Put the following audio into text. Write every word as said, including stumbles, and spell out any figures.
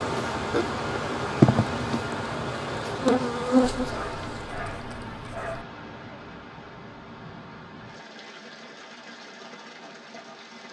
(no speech)